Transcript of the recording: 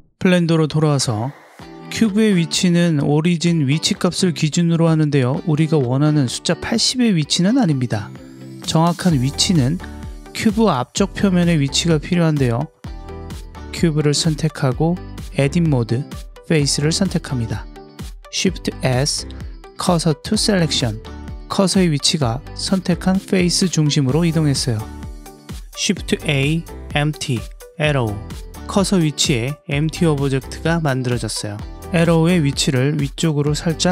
플랜더로 돌아와서 큐브의 위치는 오리진 위치값을 기준으로 하는데요. 우리가 원하는 숫자 80의 위치는 아닙니다. 정확한 위치는 큐브 앞쪽 표면의 위치가 필요한데요. 큐브를 선택하고 에딧 모드, 페이스를 선택합니다. Shift S, 커서 to Selection, 커서의 위치가 선택한 페이스 중심으로 이동했어요. Shift A, Empty, Arrow, 커서 위치에 Empty 오브젝트가 만들어졌어요. 에러우의 위치를 위쪽으로 살짝